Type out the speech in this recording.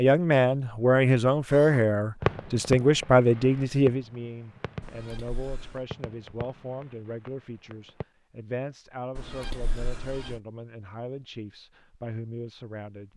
A young man, wearing his own fair hair, distinguished by the dignity of his mien and the noble expression of his well-formed and regular features, advanced out of a circle of military gentlemen and Highland chiefs by whom he was surrounded.